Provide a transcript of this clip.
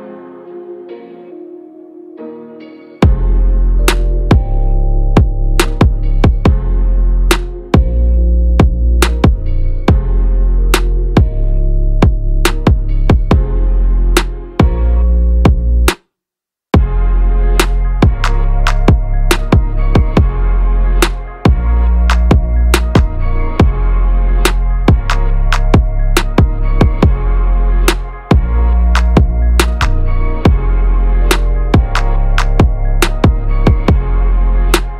(no speech)